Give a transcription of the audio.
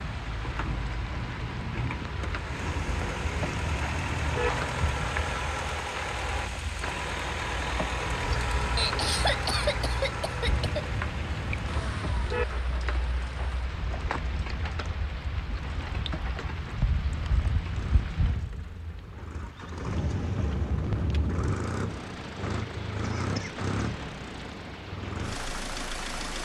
(no speech)